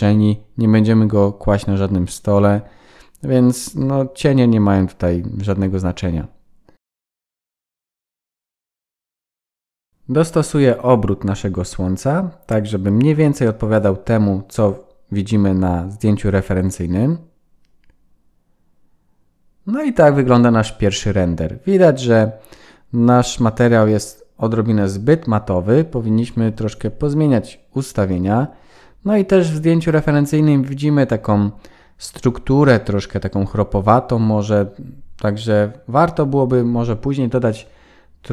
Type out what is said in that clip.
nie będziemy go kłaść na żadnym stole, więc cienie nie mają tutaj żadnego znaczenia. Dostosuję obrót naszego Słońca, tak żeby mniej więcej odpowiadał temu, co widzimy na zdjęciu referencyjnym. No i tak wygląda nasz pierwszy render. Widać, że nasz materiał jest odrobinę zbyt matowy. Powinniśmy troszkę pozmieniać ustawienia. No i też w zdjęciu referencyjnym widzimy taką strukturę, troszkę taką chropowatą może. Także warto byłoby może później dodać